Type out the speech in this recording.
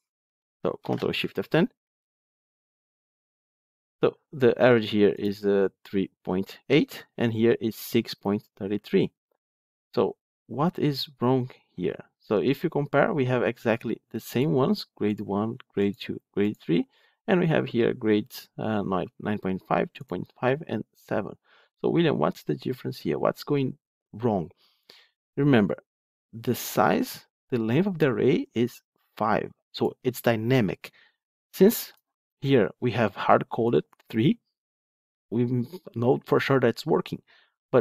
So Ctrl Shift F10. So the average here is 3.8 and here is 6.33. So what is wrong here? So if you compare, we have exactly the same ones, grade 1, grade 2, grade 3, and we have here grades 9.5, 2.5, and 7. So William, what's the difference here? What's going wrong? Remember, the size, the length of the array is 5, so it's dynamic. Since here we have hard-coded 3, we know for sure that's working. But